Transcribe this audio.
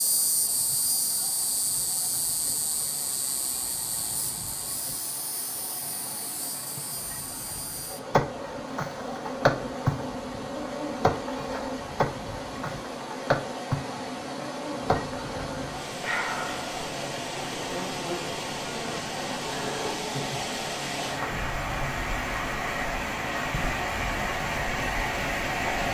(no speech)